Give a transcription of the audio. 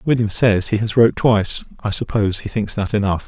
William says he has wrote twice. I suppose he thinks that enough.